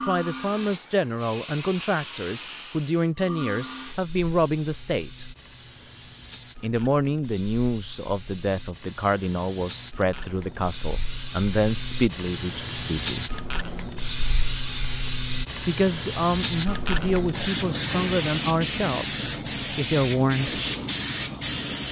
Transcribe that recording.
by the farmers general and contractors who during 10 years have been robbing the state. In the morning, the news of the death of the cardinal was spread through the castle and then speedily reached the city. Because you have to deal with people stronger than ourselves. If they're warned,